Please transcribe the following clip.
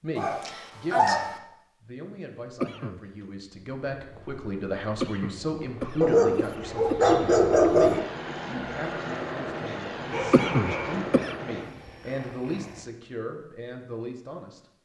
Me, given the only advice I have for you is to go back quickly to the house where you so imprudently got yourself and the least secure and the least honest.